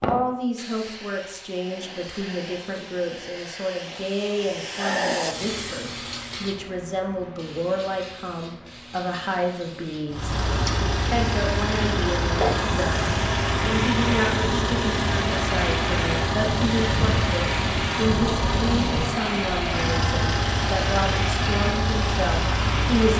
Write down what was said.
All these hopes were exchanged between the different groups in a sort of gay and formidable whisper, which resembled the warlike hum of a hive of bees. Enter one Indian named Zeb, and he did not wish to be turned aside from it, but he reflected, in his clean somnambulism, that while he scorned himself, he was